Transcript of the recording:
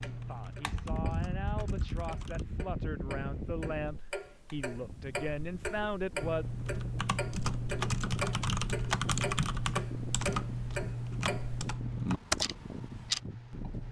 Thought he saw an albatross that fluttered round the lamp. He looked again and found it was...